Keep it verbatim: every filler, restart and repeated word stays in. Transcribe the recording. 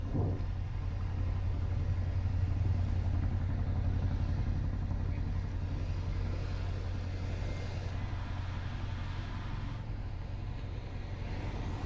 (no speech)